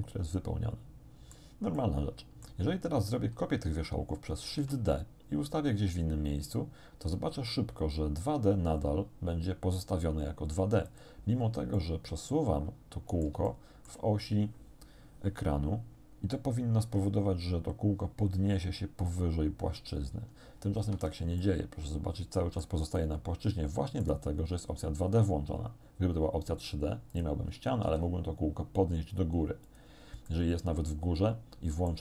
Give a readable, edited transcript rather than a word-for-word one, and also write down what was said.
które jest wypełnione. Normalna rzecz. Jeżeli teraz zrobię kopię tych wierzchołków przez Shift-D i ustawię gdzieś w innym miejscu, to zobaczę szybko, że 2D nadal będzie pozostawione jako 2D, mimo tego, że przesuwam to kółko w osi ekranu i to powinno spowodować, że to kółko podniesie się powyżej płaszczyzny. Tymczasem tak się nie dzieje. Proszę zobaczyć, cały czas pozostaje na płaszczyźnie właśnie dlatego, że jest opcja 2D włączona. Gdyby to była opcja 3D, nie miałbym ścian, ale mógłbym to kółko podnieść do góry. Jeżeli jest nawet w górze i włączę